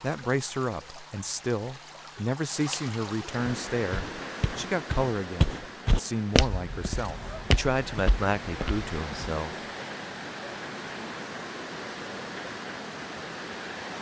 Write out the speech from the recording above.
That braced her up, and still, never ceasing her return stare, she got color again, and seemed more like herself. He tried to mathematically prove to himself